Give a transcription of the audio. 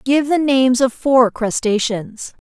Give the names of 4 crustaceans.